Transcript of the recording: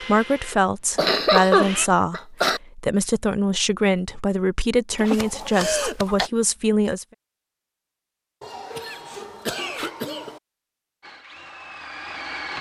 Margaret felt, rather than saw, that Mr. Thornton was chagrined by the repeated turning into jest of what he was feeling as